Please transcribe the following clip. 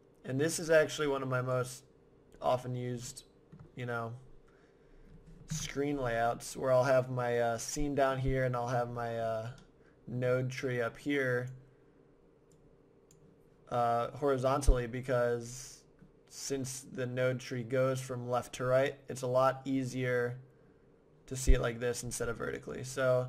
And this is actually one of my most often used, screen layouts, where I'll have my scene down here and I'll have my node tree up here horizontally, because since the node tree goes from left to right, it's a lot easier to see it like this instead of vertically. So